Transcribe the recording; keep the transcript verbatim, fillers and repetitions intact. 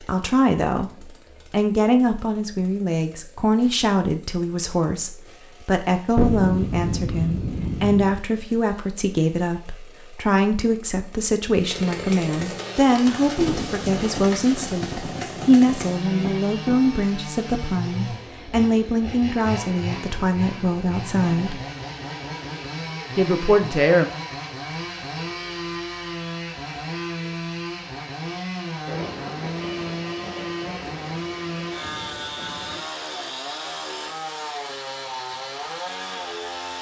I'll try, though." And getting up on his weary legs, Corny shouted till he was hoarse, but Echo alone answered him, and after a few efforts he gave it up, trying to accept the situation like a man. Then, hoping to forget his woes in sleep, he nestled in the low-growing branches of the pine and lay blinking drowsily at the twilight world outside. He had reported to Aram.